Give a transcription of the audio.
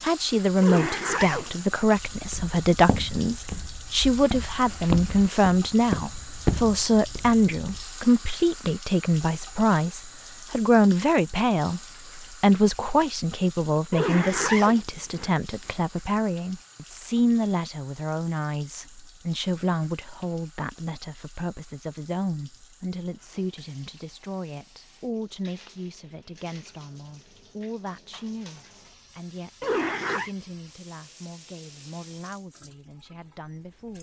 Had she the remotest doubt of the correctness of her deductions, she would have had them confirmed now, for Sir Andrew, completely taken by surprise, had grown very pale, and was quite incapable of making the slightest attempt at clever parrying. She had seen the letter with her own eyes, and Chauvelin would hold that letter for purposes of his own, until it suited him to destroy it, or to make use of it against Armand. All that she knew, and yet she continued to laugh more gaily, more loudly than she had done before.